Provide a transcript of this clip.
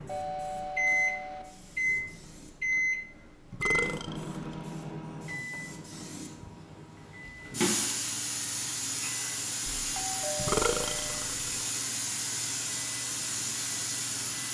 (no speech)